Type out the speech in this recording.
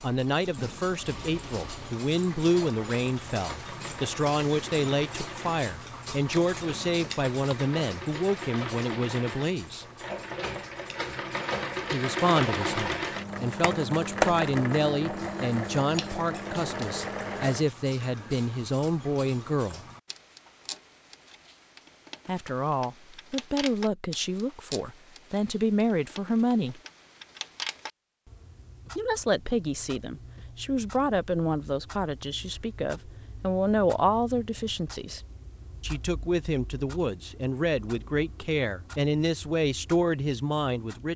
On the night of the 1st of April, the wind blew and the rain fell. The straw in which they lay took fire, and George was saved by one of the men, who woke him when it was in a blaze. He was fond of his home, and felt as much pride in Nel lie and John Parke Custis as if they had been his own boy and girl. After all, what better luck could she look for than to be married for her money? You must let Peggy see them. She was brought up in one of those cottages you speak of, and will know all their deficiencies. She took with him to the woods, and read with great care, and in this way stored his mind with rich